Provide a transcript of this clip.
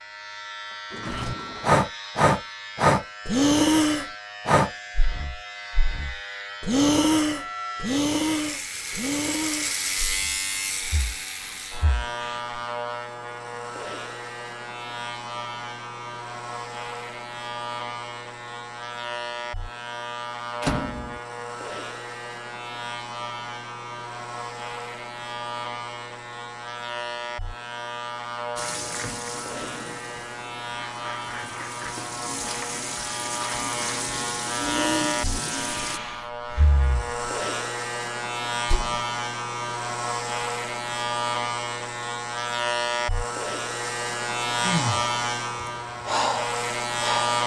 (no speech)